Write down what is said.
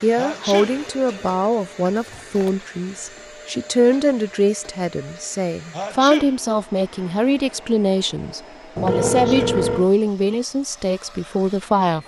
Here, holding to a bough of one of the thorn trees, she turned and addressed Haddon, saying, found himself making hurried explanations while a savage was broiling venison steaks before the fire.